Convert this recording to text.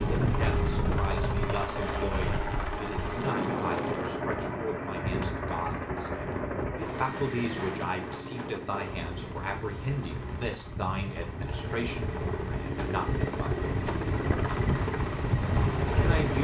If death surprised me thus employed, it is nothing I can stretch forth my hands to God and say, the faculties which I received at thy hands for apprehending this thine administration, I have not neglected. What can I do